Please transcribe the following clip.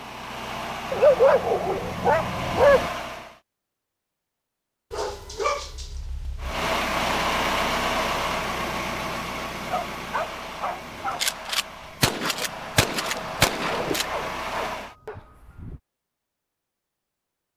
(no speech)